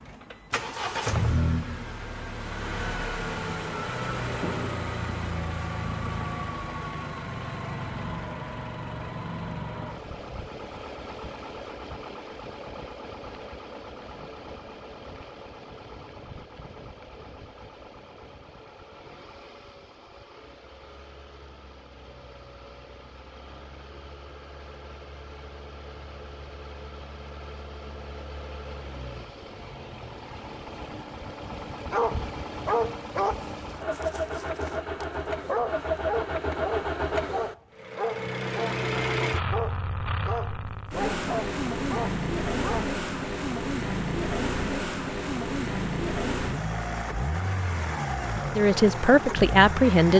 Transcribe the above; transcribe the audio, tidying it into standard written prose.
It is perfectly apprehended